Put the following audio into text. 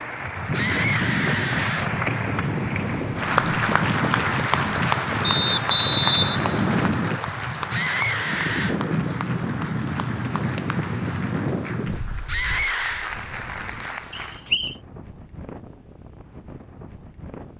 (no speech)